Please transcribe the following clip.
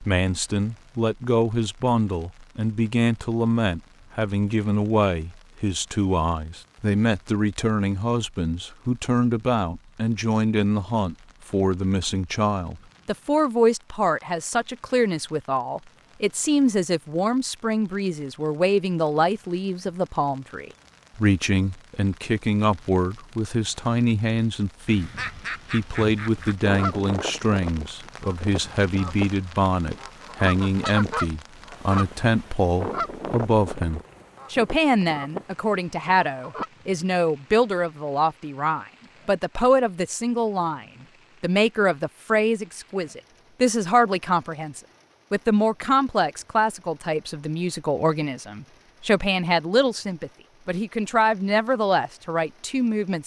Manston let go his bundle and began to lament having given away his 2 eyes. They met the returning husbands, who turned about and joined in the hunt for the missing child. The 4-voiced part has such a clearness withal. It seems as if warm spring breezes were waving the lithe leaves of the palm tree. Reaching and kicking upward with his tiny hands and feet, he played with the dangling strings of his heavy beaded bonnet, hanging empty on a tent pole above him. Chopin, then, according to Hadow, is no builder of the lofty rhyme, but the poet of the single line, the maker of the phrase exquisite. This is hardly comprehensive. With the more complex classical types of the musical organism, Chopin had little sympathy, but he contrived nevertheless to write 2 movements